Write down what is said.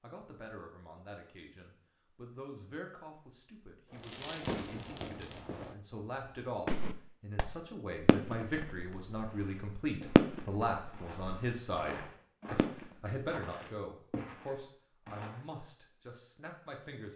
I got the better of him on that occasion, but though Zverkov was stupid, he was lively and impudent, and so laughed it off, and in such a way that my victory was not really complete. The laugh was on his side. I had better not go. Of course, I must just snap my fingers